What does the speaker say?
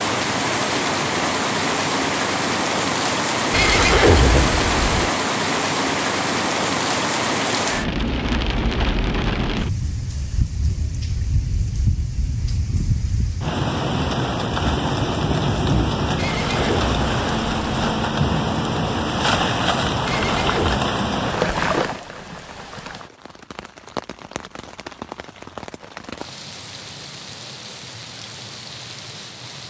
(no speech)